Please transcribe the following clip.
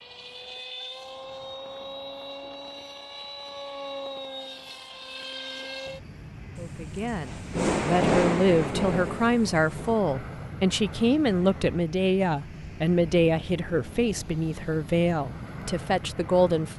Again. Let her live till her crimes are full. And she came and looked at Medea, and Medea hid her face beneath her veil to fetch the golden